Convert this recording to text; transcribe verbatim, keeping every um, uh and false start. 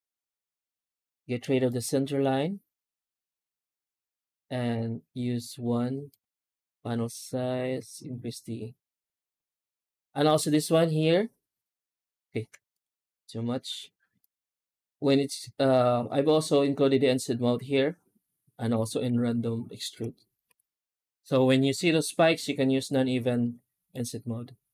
Get rid of the center line and use one panel size, increase the, and also this one here. Okay, too much. When it's, uh, I've also included the N-SYD mode here and also in random extrude. So when you see those spikes, you can use non-even N-SYD mode.